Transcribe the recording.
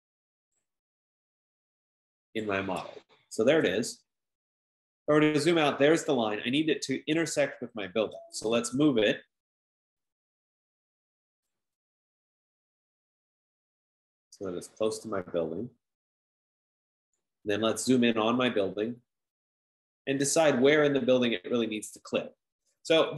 in my model. So there it is. If I were to zoom out, there's the line. I need it to intersect with my buildup. So let's move it. So that it's close to my building. Then let's zoom in on my building and decide where in the building it really needs to clip. So